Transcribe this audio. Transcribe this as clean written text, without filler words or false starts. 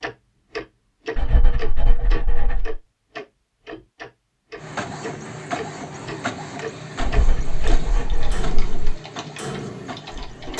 (no speech)